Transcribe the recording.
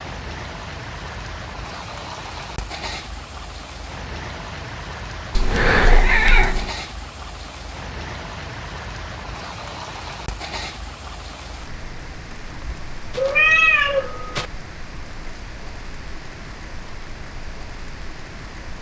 (no speech)